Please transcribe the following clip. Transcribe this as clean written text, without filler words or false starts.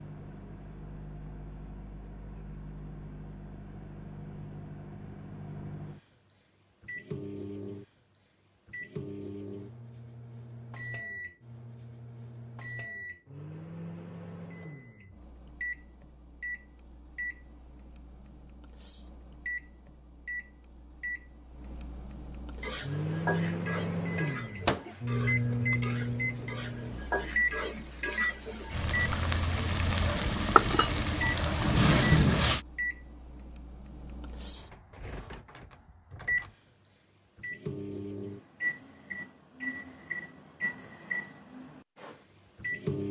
(no speech)